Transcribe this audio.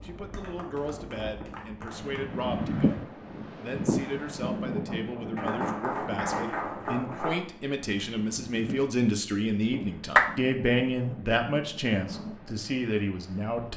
She put the little girls to bed and persuaded Rob to go, then seated herself by the table with her mother's work basket in quaint imitation of Mrs. Mayfield's industry in the evening time. Gave Banion that much chance to see that he was now